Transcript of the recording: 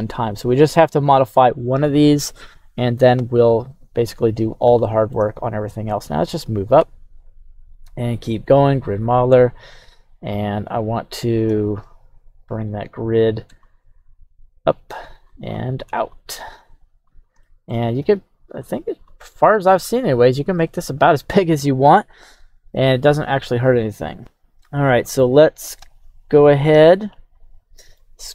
time. So we just have to modify one of these, and then we'll basically do all the hard work on everything else. Now let's just move up and keep going. Grid modeler, and I want to bring that grid up and out. And you could, I think, as far as I've seen anyways, you can make this about as big as you want, and it doesn't actually hurt anything. All right, so let's go ahead